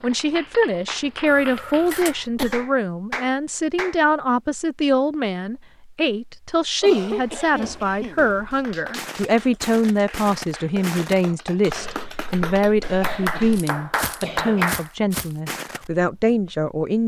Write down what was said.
When she had finished, she carried a full dish into the room, and, sitting down opposite the old man, ate till she had satisfied her hunger. To every tone there passes to him who deigns to list, in varied earthly dreaming, a tone of gentleness, without danger or injury.